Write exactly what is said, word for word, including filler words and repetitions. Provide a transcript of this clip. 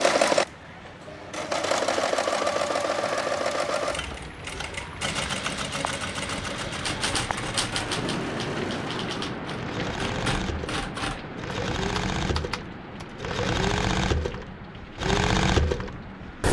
(no speech)